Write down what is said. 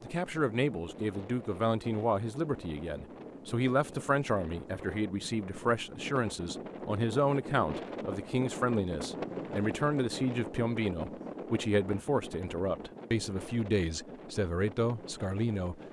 The capture of Naples gave the Duke of Valentinois his liberty again, so he left the French army after he had received fresh assurances on his own account of the king's friendliness, and returned to the siege of Piombino, which he had been forced to interrupt. In the space of a few days, Saveretto, Scarlino,